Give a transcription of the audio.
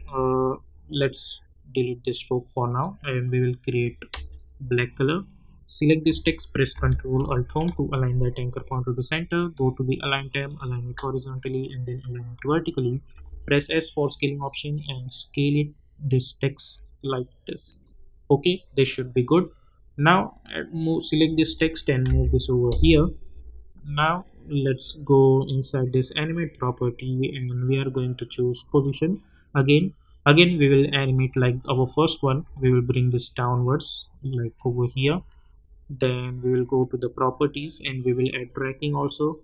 let's delete this stroke for now, and we will create black color. Select this text, press Ctrl Alt Home to align that anchor point to the center. Go to the Align tab, align it horizontally and then align it vertically. Press S for scaling option and scale it this text like this. Okay, this should be good. Now select this text and move this over here. Now let's go inside this animate property and we are going to choose position. Again we will animate like our first one. We will bring this downwards like over here. Then we will go to the properties and we will add tracking also.